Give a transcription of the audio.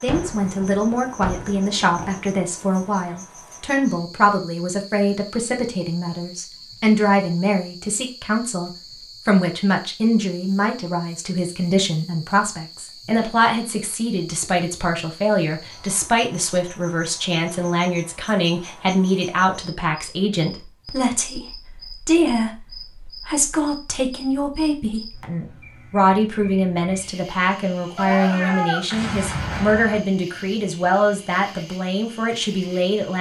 Things went a little more quietly in the shop after this for a while. Turnbull probably was afraid of precipitating matters, and driving Mary to seek counsel, from which much injury might arise to his condition and prospects. And the plot had succeeded despite its partial failure, despite the swift reverse chance and Lanyard's cunning had meted out to the Pack's agent. "Letty, dear, has God taken your baby?" Roddy proving a menace to the Pack and requiring elimination, his murder had been decreed, as well as that the blame for it should be laid at